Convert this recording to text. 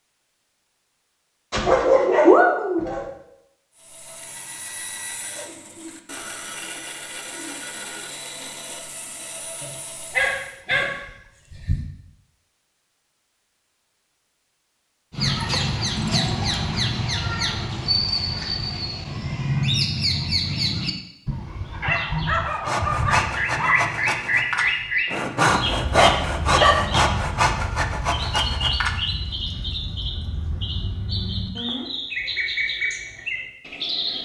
(no speech)